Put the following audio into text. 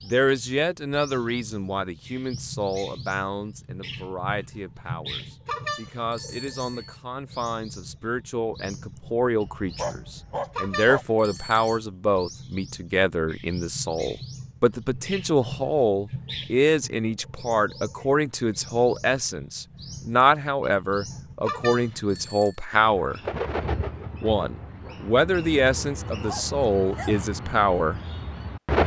There is yet another reason why the human soul abounds in a variety of powers, because it is on the confines of spiritual and corporeal creatures, and therefore the powers of both meet together in the soul. But the potential whole is in each part according to its whole essence, not, however, according to its whole power. 1. Whether the essence of the soul is its power.